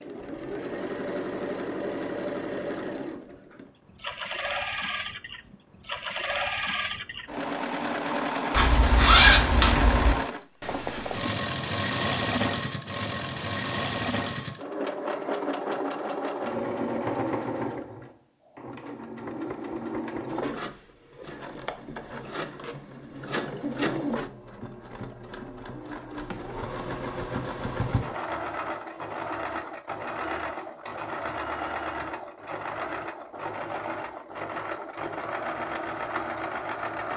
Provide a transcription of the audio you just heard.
(no speech)